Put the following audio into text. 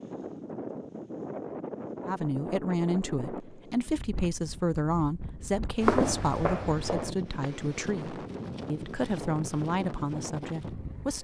Avenue, it ran into it, and 50 paces further on, Zeb came to the spot where the horse had stood tied to a tree. It could have thrown some light upon the subject, was